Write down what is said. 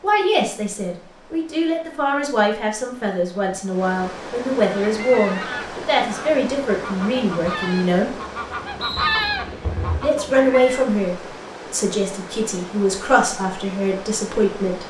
Why, yes, they said, we do let the farmer's wife have some feathers once in a while when the weather is warm, but that is very different from really working, you know. Let's run away from her, suggested Kitty, who was cross after her disappointment.